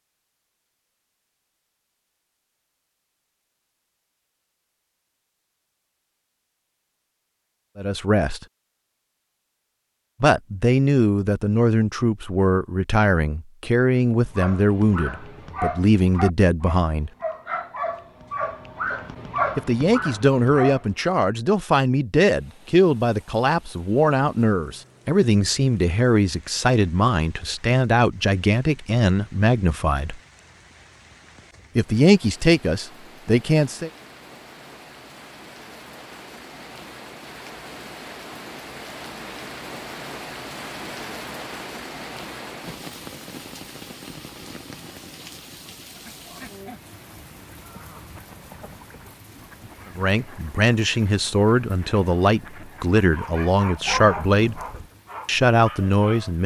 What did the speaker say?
Let us rest. But they knew that the Northern troops were retiring, carrying with them their wounded, but leaving the dead behind. If the Yankees don't hurry up and charge, they'll find me dead, killed by the collapse of worn-out nerves. Everything seemed to Harry's excited mind to stand out gigantic and magnified. If the Yankees take us, they can't say... Rank, brandishing his sword until the light glittered along its sharp blade, shut out the noise and